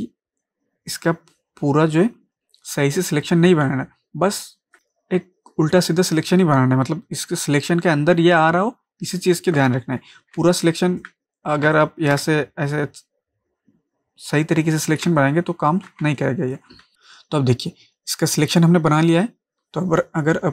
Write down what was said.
इसका पूरा जो है सही से सिलेक्शन नहीं बनाना है, बस एक उल्टा सीधा सिलेक्शन ही बनाना है। मतलब इसके सिलेक्शन के अंदर ये आ रहा हो, इसी चीज़ के ध्यान रखना है। पूरा सिलेक्शन अगर आप यहाँ से ऐसे सही तरीके से सिलेक्शन बनाएंगे तो काम नहीं करेगा ये। तो अब देखिए इसका सिलेक्शन हमने बना लिया है। तो अगर अब